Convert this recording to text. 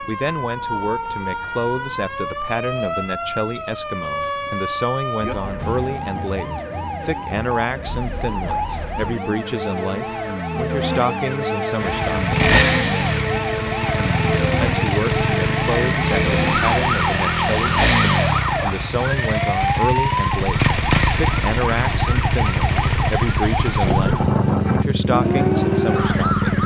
We then went to work to make clothes after the pattern of the Netchelli Eskimo, and the sewing went on early and late. Thick anoraks and thin ones, heavy breeches and light, winter stockings and summer stockings. We went to work to make clothes after the pattern of the Netchelli Eskimo, and the sewing went on early and late. Thick anoraks and thin ones, heavy breeches and light, winter stockings and summer stockings.